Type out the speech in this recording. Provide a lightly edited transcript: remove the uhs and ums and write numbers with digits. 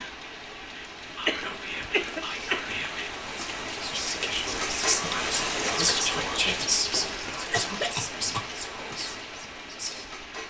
(no speech)